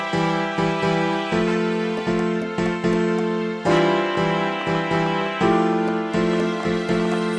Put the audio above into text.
(no speech)